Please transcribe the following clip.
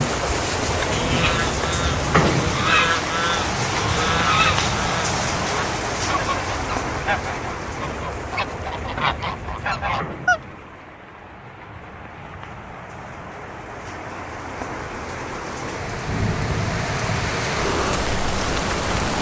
(no speech)